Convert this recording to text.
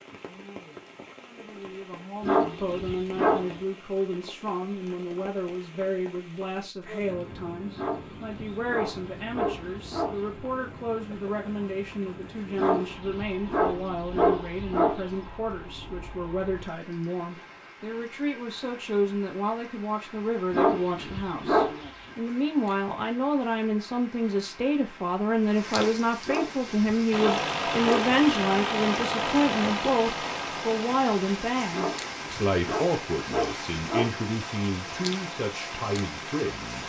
believe a longboat boat on a night when it blew cold and strong, and when the weather was varied with blasts of hail at times, might be wearisome to amateurs, the reporter closed with the recommendation that the two gentlemen should remain, for a while at any rate, in their present quarters, which were weather-tight and warm. Their retreat was so chosen that while they could watch the river, they could watch the house. In the meanwhile, I know that I am in some things a stay-to-father, and that if I was not faithful to him, he would, in revenge-like, and disappointment both, go wild and bad. Slight awkwardness in introducing you to such tiny friends